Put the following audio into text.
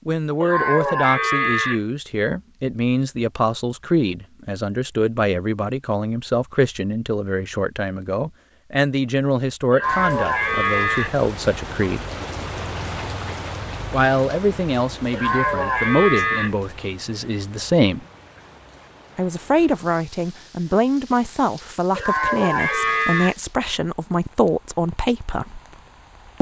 When the word orthodoxy is used here, it means the Apostles' Creed, as understood by everybody calling himself Christian until a very short time ago, and the general historic conduct of those who held such a creed. While everything else may be different, the motive in both cases is the same. I was afraid of writing and blamed myself for lack of clearness in the expression of my thoughts on paper.